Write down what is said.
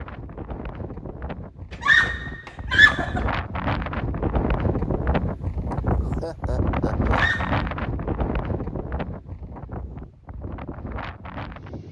(no speech)